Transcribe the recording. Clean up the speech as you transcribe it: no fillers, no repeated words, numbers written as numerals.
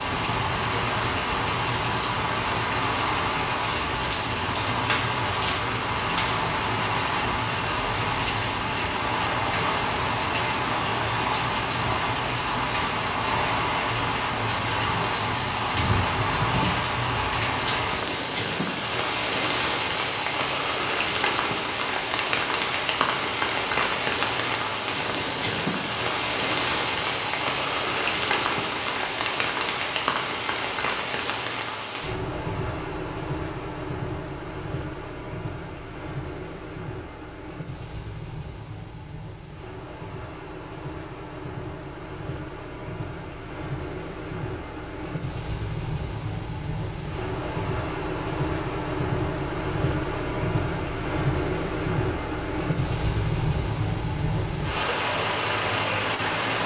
(no speech)